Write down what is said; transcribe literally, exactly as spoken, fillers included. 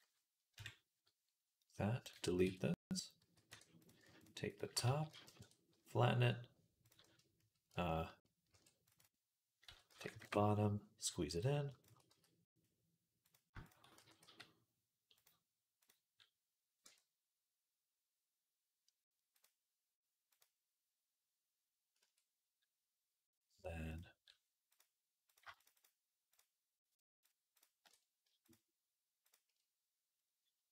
that, delete this, take the top, flatten it, uh, take the bottom, squeeze it in, then